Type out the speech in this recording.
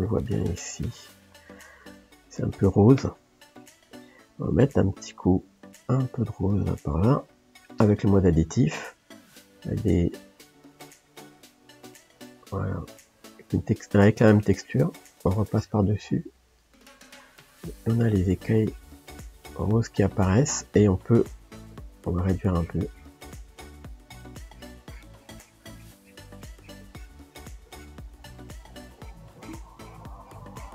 On le voit bien ici. C'est un peu rose. On va mettre un petit coup, un peu de rose là, par là, avec le mode additif. Voilà. Avec la même texture. On repasse par-dessus. On a les écailles roses qui apparaissent et on va réduire un peu.